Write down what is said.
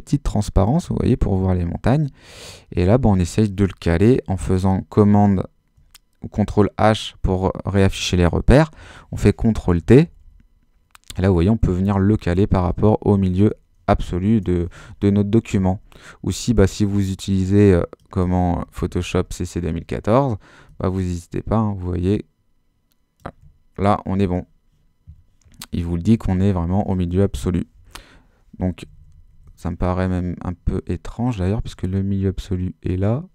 petite transparence, vous voyez, pour voir les montagnes. Et là, on essaye de le caler en faisant commande ou CTRL H pour réafficher les repères. On fait CTRL T. Et là, vous voyez, on peut venir le caler par rapport au milieu absolu de notre document. Ou si vous utilisez Photoshop CC 2014, vous n'hésitez pas, vous voyez, là on est bon. Il vous le dit qu'on est vraiment au milieu absolu. Donc ça me paraît même un peu étrange d'ailleurs, puisque le milieu absolu est là.